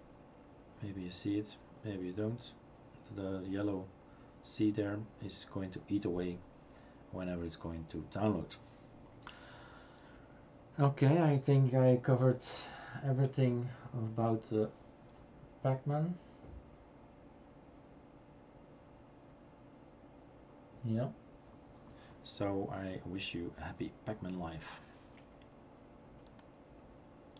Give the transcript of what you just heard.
Maybe you see it, maybe you don't. The yellow C there is going to eat away whenever it's going to download. Okay, I think I covered everything about Pacman. Yeah. So I wish you a happy Pacman life.